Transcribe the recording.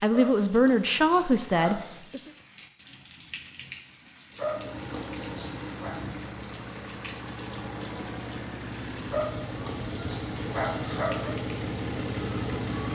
I believe it was Bernard Shaw who said,